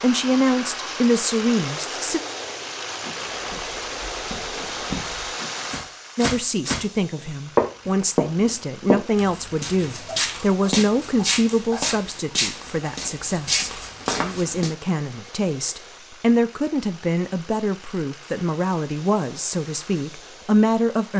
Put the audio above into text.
and she announced in the serenest, never ceased to think of him. Once they missed it, nothing else would do. There was no conceivable substitute for that success. It was in the canon of taste, and there couldn't have been a better proof that morality was, so to speak, a matter of